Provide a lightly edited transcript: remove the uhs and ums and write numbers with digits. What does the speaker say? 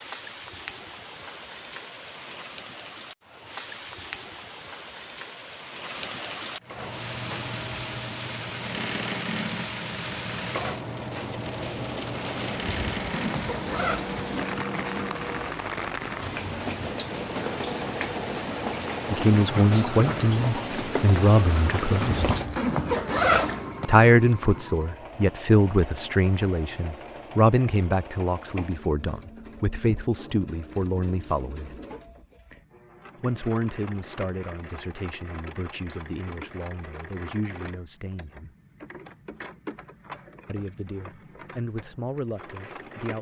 The king was growing quite dim, and Robin took rest. Tired and footsore, yet filled with a strange elation, Robin came back to Locksley before dawn, with faithful Stutely forlornly following. Once Warrenton was started on a dissertation on the virtues of the English longbow, there was usually no staying him. Of the deer, and with small reluctance, the